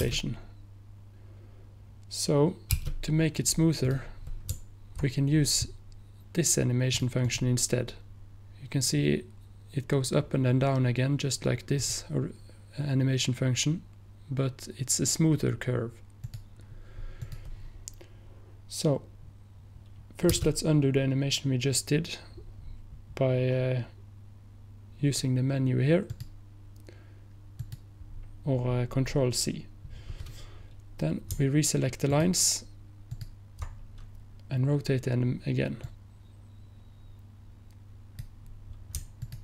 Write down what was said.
So to make it smoother, we can use this animation function instead. You can see it goes up and then down again, just like this animation function, but it's a smoother curve. So first let's undo the animation we just did by using the menu here, or Control C. Then we reselect the lines and rotate them again.